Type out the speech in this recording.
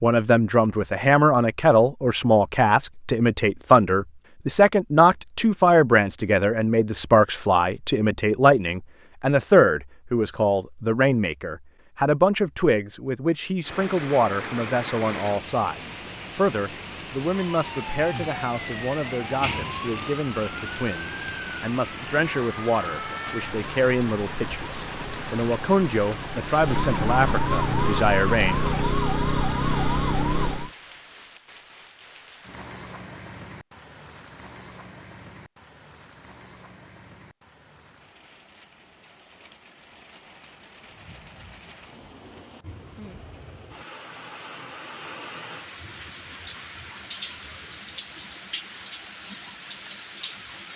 One of them drummed with a hammer on a kettle or small cask to imitate thunder. The second knocked 2 firebrands together and made the sparks fly to imitate lightning. And the third, who was called the Rainmaker, had a bunch of twigs with which he sprinkled water from a vessel on all sides. Further, the women must repair to the house of one of their gossips who had given birth to twins, and must drench her with water, which they carry in little pitchers. In the Wakonjo, a tribe of Central Africa, desire rain.